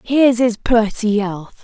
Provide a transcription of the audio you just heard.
Here's his pretty elf.